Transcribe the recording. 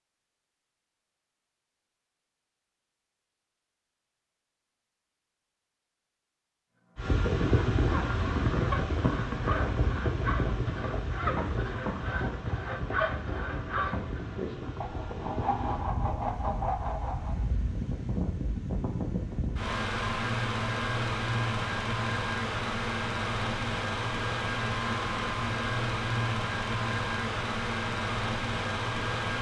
(no speech)